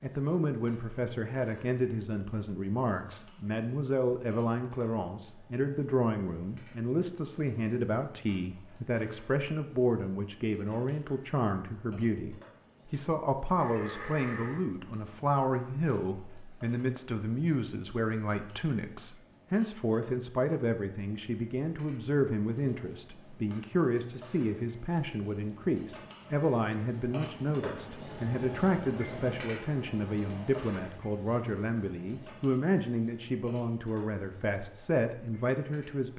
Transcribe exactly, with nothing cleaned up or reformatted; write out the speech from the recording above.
At the moment when Professor Haddock ended his unpleasant remarks, Mademoiselle Eveline Clarence entered the drawing room and listlessly handed about tea with that expression of boredom which gave an oriental charm to her beauty. He saw Apollos playing the lute on a flowery hill in the midst of the Muses wearing light tunics. Henceforth, in spite of everything, she began to observe him with interest, being curious to see if his passion would increase. Eveline had been much noticed, and had attracted the special attention of a young diplomat called Roger Lambilly, who, imagining that she belonged to a rather fast set, invited her to his